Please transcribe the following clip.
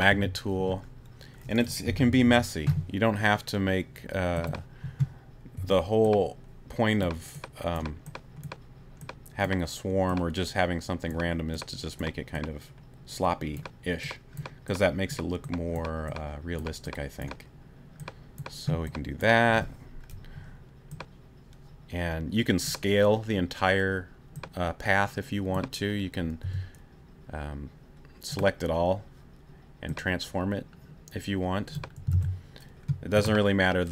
magnet tool, and it can be messy. You don't have to make the whole point of having a swarm or just having something random is to just make it kind of sloppy-ish, because that makes it look more realistic, I think. So we can do that, and you can scale the entire path if you want to. You can select it all and transform it if you want. It doesn't really matter.